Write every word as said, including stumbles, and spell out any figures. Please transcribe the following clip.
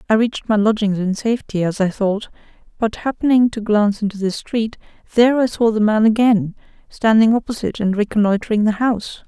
I reached my lodgings in safety, as I thought, but happening to glance into the street, there I saw the man again, standing opposite and reconnoitring the house.